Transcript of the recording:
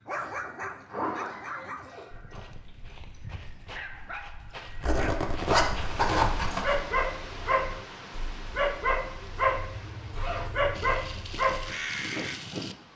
(no speech)